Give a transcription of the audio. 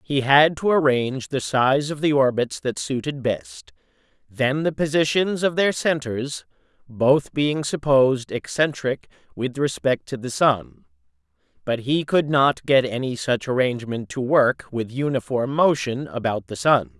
He had to arrange the size of the orbits that suited best, then the positions of their centers, both being supposed eccentric with respect to the Sun. But he could not get any such arrangement to work with uniform motion about the Sun.